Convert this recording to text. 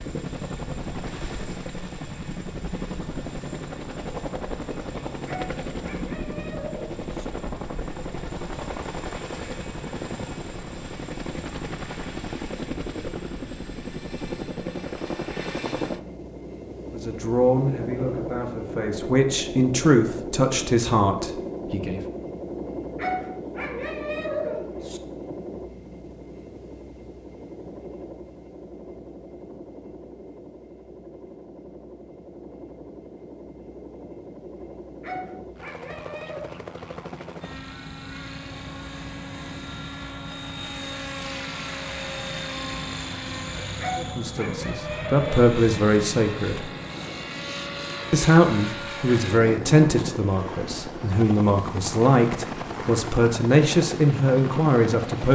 A drawn, heavy look about her face, which, in truth, touched his heart. He gave. Circumstances. That purple is very sacred. Miss Houghton, who was very attentive to the Marquis, and whom the Marquis liked, was pertinacious in her inquiries after